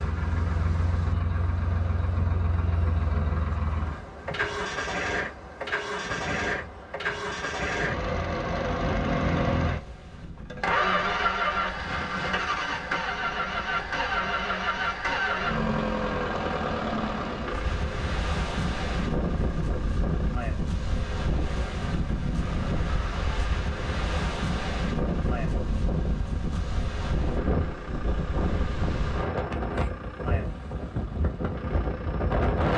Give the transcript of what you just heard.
(no speech)